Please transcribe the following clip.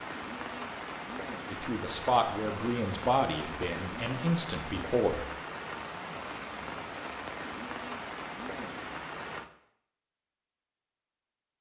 through the spot where Brienne's body had been an instant before.